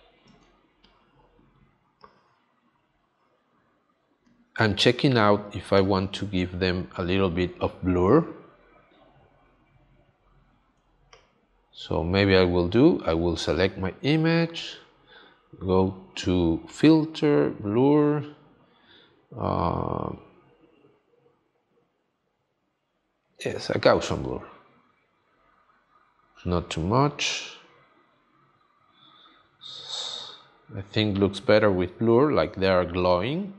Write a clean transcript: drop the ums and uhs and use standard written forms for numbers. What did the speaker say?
I'm checking out if I want to give them a little bit of blur. So maybe I will select my image, go to filter, blur, yes, a Gaussian blur, not too much. I think looks better with blur, like they are glowing.